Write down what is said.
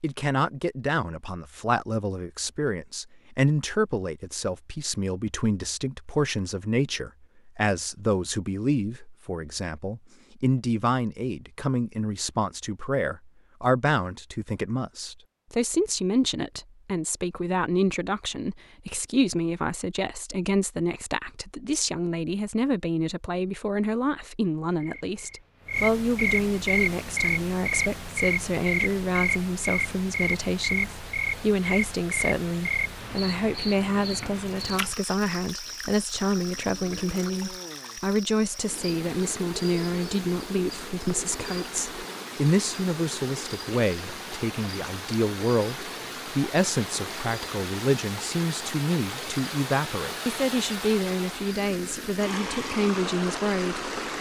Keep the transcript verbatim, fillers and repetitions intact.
It cannot get down upon the flat level of experience and interpolate itself piecemeal between distinct portions of nature, as those who believe, for example, in divine aid coming in response to prayer, are bound to think it must. Though since you mention it, and speak without an introduction, excuse me if I suggest, against the next act, that this young lady has never been at a play before in her life, in London at least. Well, you'll be doing the journey next, Tony, I expect, said Sir Andrew, rousing himself from his meditations. You and Hastings, certainly, and I hope you may have as pleasant a task as I had, and as charming a travelling companion. I rejoice to see that Miss Montenero did not live with Missus Coates. In this universalistic way, taking the ideal world, the essence of practical religion seems to me to evaporate. He said he should be there in a few days, but that he took Cambridge in his road.